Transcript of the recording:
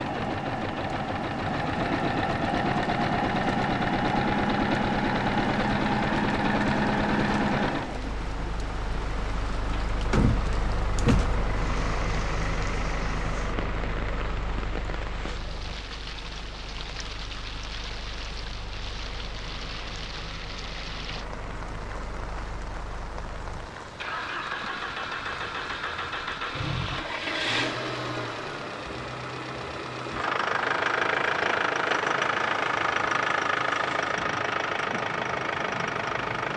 (no speech)